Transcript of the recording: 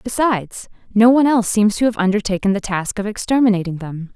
Besides, no one else seems to have undertaken the task of exterminating them.